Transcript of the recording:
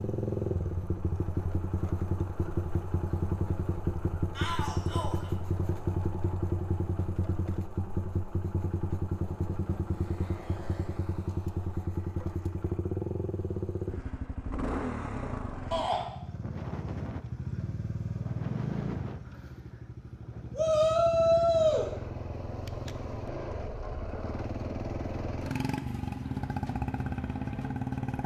(no speech)